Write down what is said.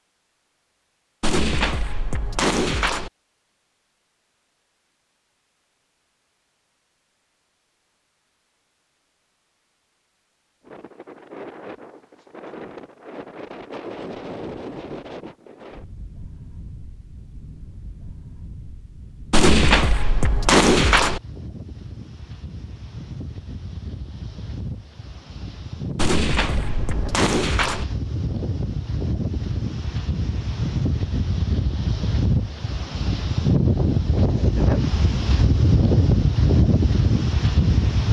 (no speech)